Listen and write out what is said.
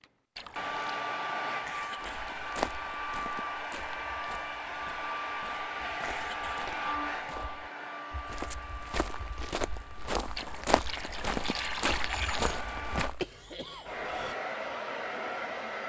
(no speech)